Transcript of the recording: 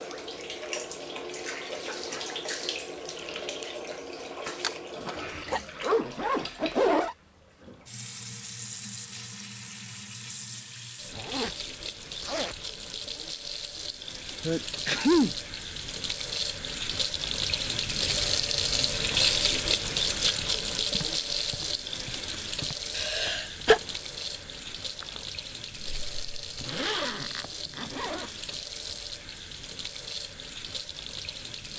(no speech)